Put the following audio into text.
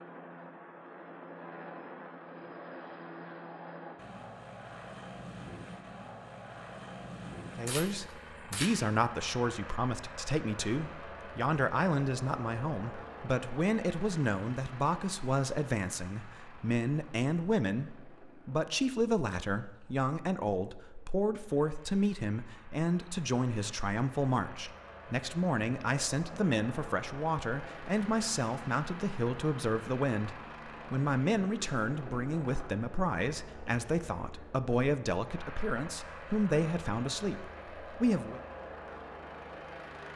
Sailors, these are not the shores you promised to take me to. Yonder island is not my home. But when it was known that Bacchus was advancing, men and women, but chiefly the latter, young and old, poured forth to meet him and to join his triumphal march. Next morning I sent the men for fresh water, and myself mounted the hill to observe the wind. When my men returned, bringing with them a prize, as they thought, a boy of delicate appearance, whom they had found asleep. We have